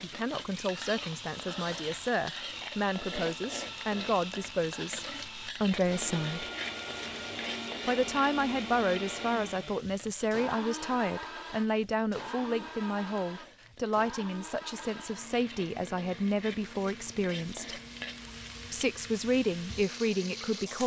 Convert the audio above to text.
You cannot control circumstances, my dear sir. Man proposes, and God disposes. Andreas sighed. By the time I had burrowed as far as I thought necessary, I was tired, and lay down at full length in my hole, delighting in such a sense of safety as I had never before experienced. 6 was reading, if reading it could be called.